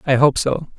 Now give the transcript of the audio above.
I hope so.